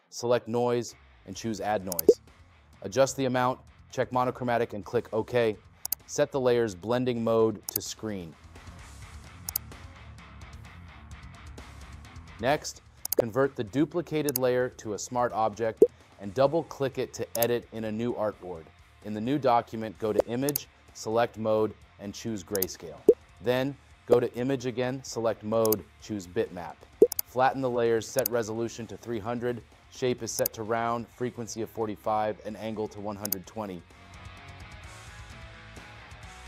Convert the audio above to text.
select noise, and choose add noise. Adjust the amount, check monochromatic and click OK. Set the layer's blending mode to screen. Next, convert the duplicated layer to a smart object and double-click it to edit in a new artboard. In the new document, go to Image, select Mode, and choose Grayscale. Then, go to Image again, select Mode, choose Bitmap. Flatten the layers, set resolution to 300, shape is set to round, frequency of 45, and angle to 120.